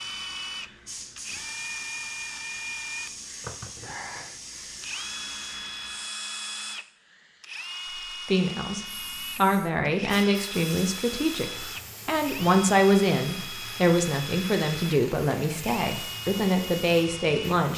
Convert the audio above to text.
Females are very and extremely strategic, and once I was in, there was nothing for them to do but let me stay. Even at the Bay State lunch,